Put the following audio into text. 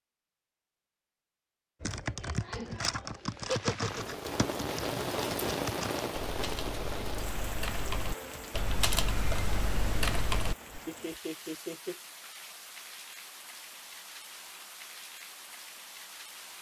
(no speech)